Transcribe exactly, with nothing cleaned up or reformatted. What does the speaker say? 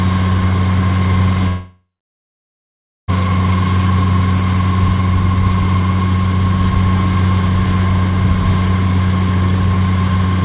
(no speech)